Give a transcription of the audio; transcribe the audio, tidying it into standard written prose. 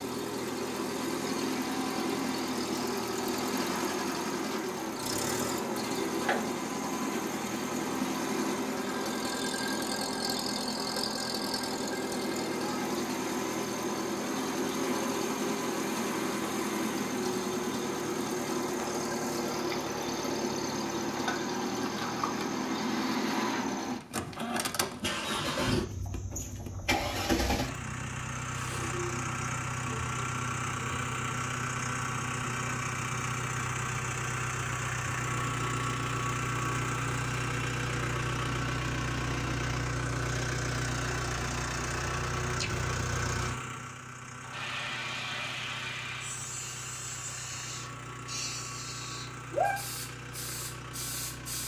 (no speech)